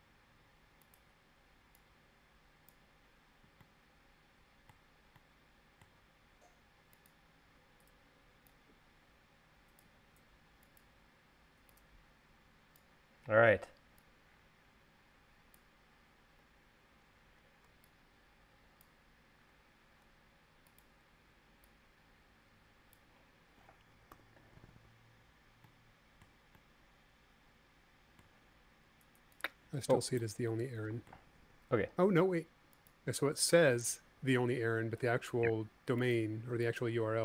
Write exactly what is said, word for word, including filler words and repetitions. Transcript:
All right. I still oh. see it as the only Aaron. Okay. Oh, no, wait. So it says the only Aaron, but the actual domain or the actual U R L